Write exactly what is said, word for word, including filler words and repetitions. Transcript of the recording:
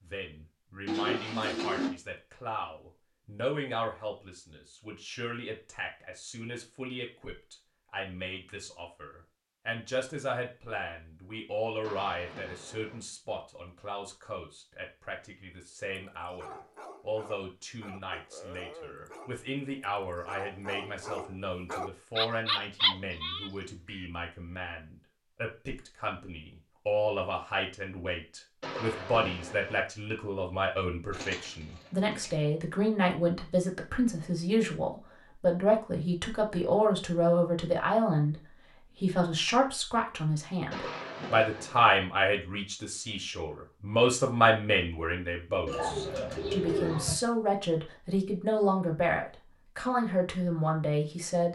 Then, reminding my parties that Clow, knowing our helplessness, would surely attack as soon as fully equipped, I made this offer. And just as I had planned, we all arrived at a certain spot on Clow's coast at practically the same hour, although two nights later. Within the hour, I had made myself known to the four and ninety men who were to be my command. A picked company, all of a height and weight, with bodies that lacked little of my own perfection. The next day, the Green Knight went to visit the princess as usual, but directly he took up the oars to row over to the island, he felt a sharp scratch on his hand. By the time I had reached the seashore, most of my men were in their boats. He became so wretched that he could no longer bear it. Calling her to him one day, he said,